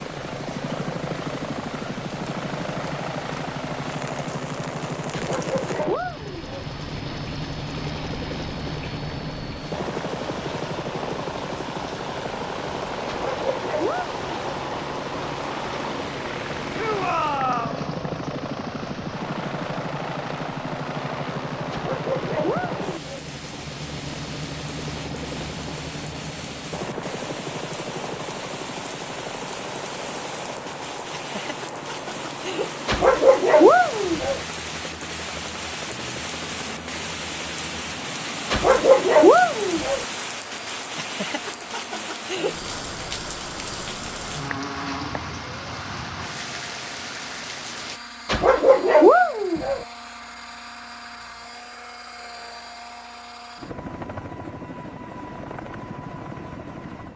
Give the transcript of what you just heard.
(no speech)